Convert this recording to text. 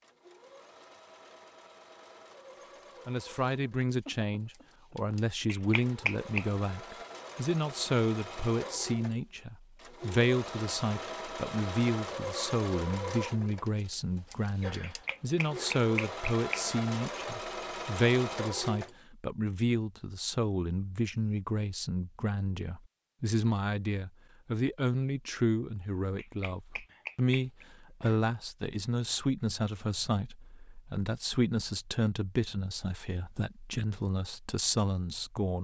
Unless Friday brings a change, or unless she's willing to let me go back. Is it not so that poets see nature, veiled to the sight, but revealed to the soul in visionary grace and grandeur? Is it not so that poets see nature, veiled to the sight, but revealed to the soul in visionary grace and grandeur? This is my idea of the only true and heroic love. For me, alas, there is no sweetness out of her sight, and that sweetness has turned to bitterness, I fear, that gentleness to sullen scorn.